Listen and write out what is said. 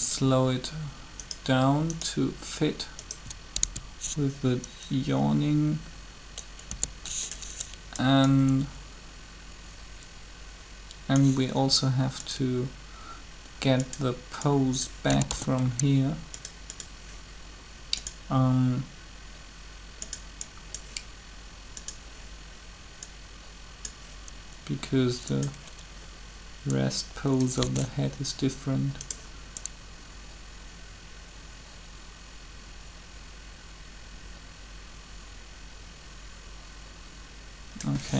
slow it down to fit with the yawning, and we also have to get the pose back from here. Because the rest pose of the head is different. Okay.